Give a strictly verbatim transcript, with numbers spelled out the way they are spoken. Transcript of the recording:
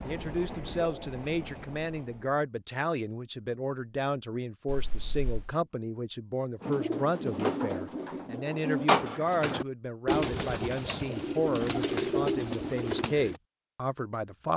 They introduced themselves to the major commanding the Guard Battalion, which had been ordered down to reinforce the single company which had borne the first brunt of the affair, and then interviewed the guards who had been routed by the unseen horror which was haunting the famous cave, offered by the